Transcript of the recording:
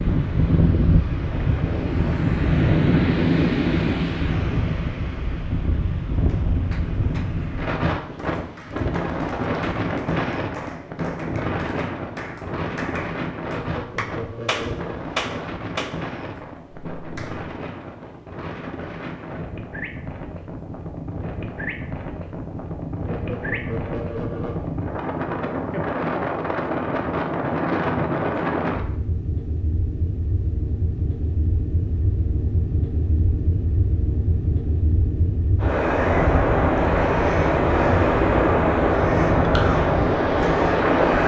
(no speech)